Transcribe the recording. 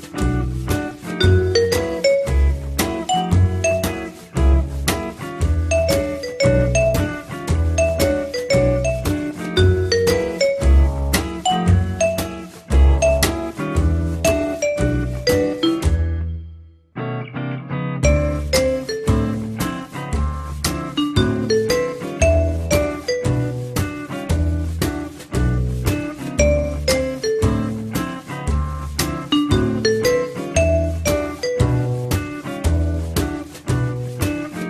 (no speech)